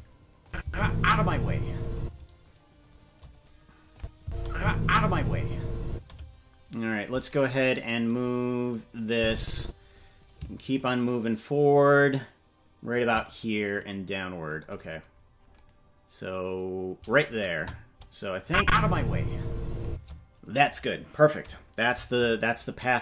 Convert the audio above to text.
Out of my way. Out of my way. Alright, let's go ahead and move this. Keep on moving forward. Right about here and downward. Okay. So, right there. So I think... Out of my way. That's good. Perfect. That's the path